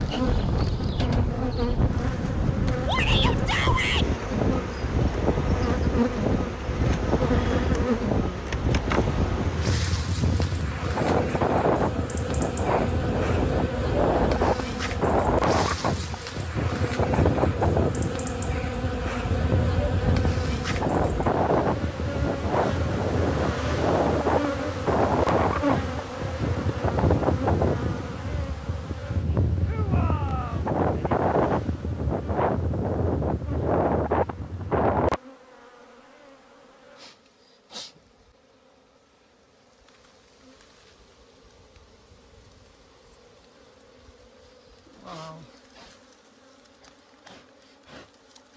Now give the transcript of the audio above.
What are you doing? Wow.